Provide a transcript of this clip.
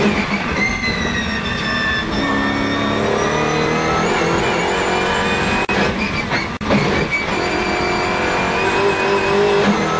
(no speech)